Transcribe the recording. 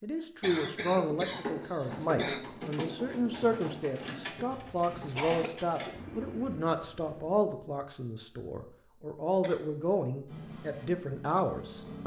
It is true a strong electrical current might, under certain circumstances, stop clocks as well as start them, but it would not stop all the clocks in the store, or all that were going at different hours.